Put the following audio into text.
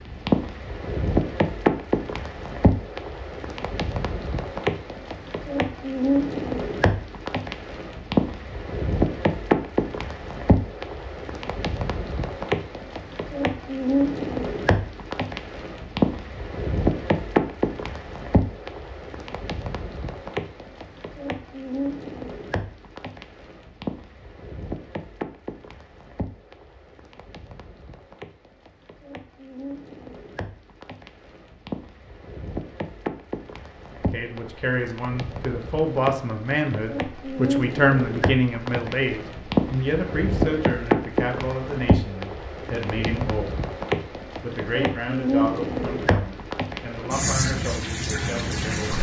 Which carries one to the full blossom of manhood, which we term the beginning of middle age, and yet a brief sojourn at the capital of the nation had made him old. With the great rounded dog trunked helmet, and the lump on her shoulders which held the general's